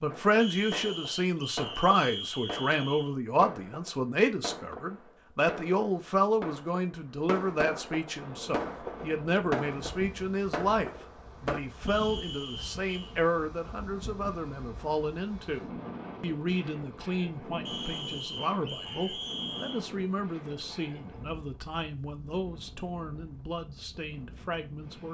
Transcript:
But, friends, you should have seen the surprise which ran over the audience when they discovered that the old fellow was going to deliver that speech himself. He had never made a speech in his life, but he fell into the same error that hundreds of other men have fallen into. We read in the clean white pages of our Bible, let us remember this scene, and of the time when those torn and blood-stained fragments were